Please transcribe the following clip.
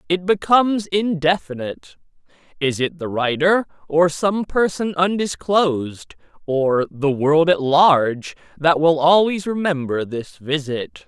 it becomes indefinite. Is it the writer, or some person undisclosed, or the world at large that will always remember this visit?